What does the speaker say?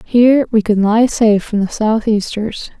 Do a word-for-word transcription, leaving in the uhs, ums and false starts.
Here we could lie safe from the southeasters.